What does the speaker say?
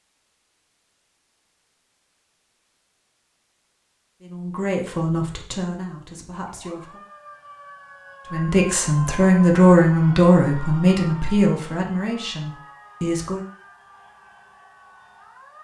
Been ungrateful enough to turn out, as perhaps you have heard. When Dixon, throwing the drawing room door open, made an appeal for admiration. He is good.